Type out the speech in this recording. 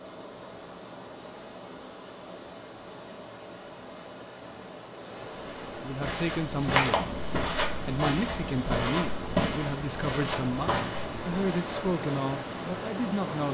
will have taken some dialogues, and my Mexican pioneers will have discovered some mines. I heard it spoken of, but I did not know